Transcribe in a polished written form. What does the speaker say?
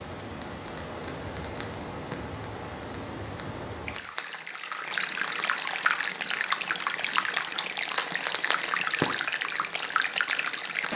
(no speech)